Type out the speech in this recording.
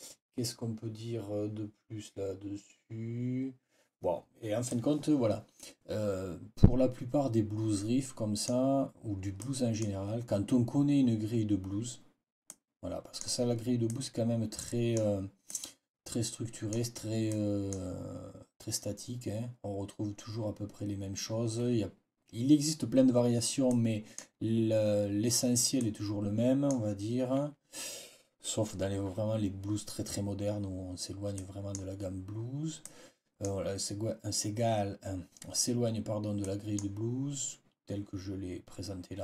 Qu'est-ce qu'on peut dire de plus là-dessus? Bon, et en fin de compte, voilà. Pour la plupart des blues riffs comme ça, ou du blues en général, quand on connaît une grille de blues, voilà, parce que ça, la grille de blues, c'est quand même très structurée, très statique, hein. On retrouve toujours à peu près les mêmes choses. Il existe plein de variations, mais l'essentiel est toujours le même, on va dire. Sauf dans vraiment les blues très modernes, où on s'éloigne vraiment de la gamme blues. Voilà, on s'éloigne de la grille de blues, telle que je l'ai présentée là.